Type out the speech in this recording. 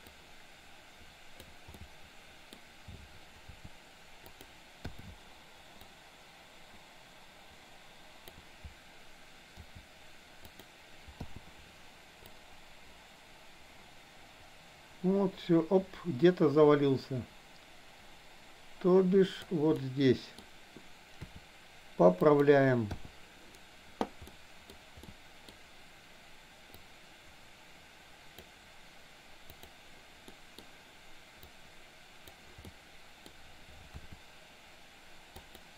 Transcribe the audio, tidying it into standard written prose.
Вот все, оп, где-то завалился. То бишь вот здесь. Поправляем.